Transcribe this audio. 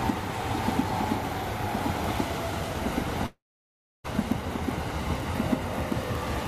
(no speech)